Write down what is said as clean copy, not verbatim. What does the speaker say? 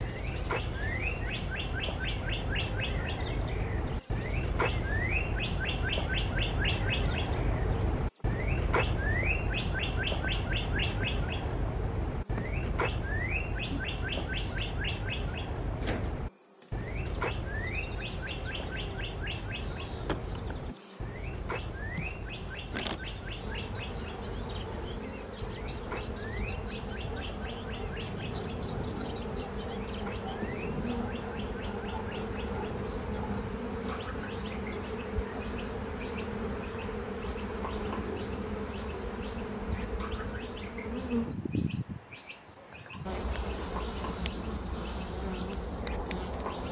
(no speech)